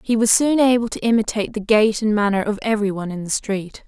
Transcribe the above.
He was soon able to imitate the gait and manner of everyone in the street.